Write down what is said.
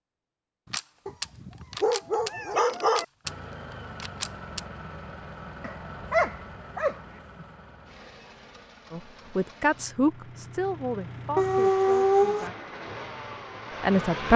With Kat's hook still holding fast to his front feedback. And it had